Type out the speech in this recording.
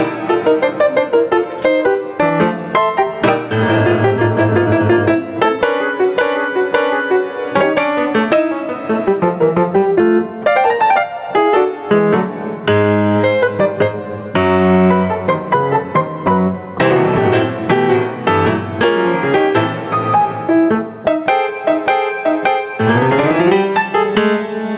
(no speech)